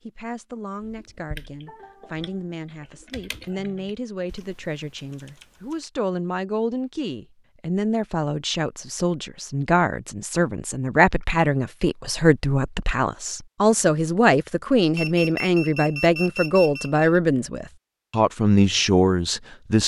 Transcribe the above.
He passed the long-necked guard again, finding the man half asleep, and then made his way to the treasure chamber. "Who has stolen my golden key?" And then there followed shouts of soldiers and guards and servants, and the rapid pattering of feet was heard throughout the palace. Also, his wife, the queen, had made him angry by begging for gold to buy ribbons with. "Hot from these shores, this